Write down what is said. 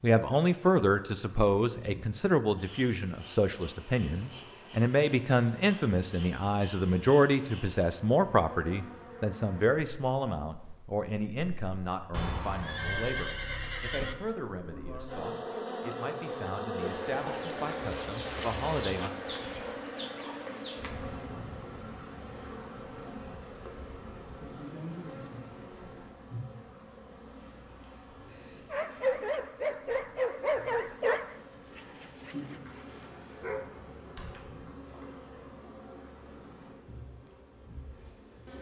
We have only further to suppose a considerable diffusion of socialist opinions, and it may become infamous in the eyes of the majority to possess more property than some very small amount, or any income not earned by normal labor. If a further remedy is sought, it might be found in the establishment by custom of a holiday on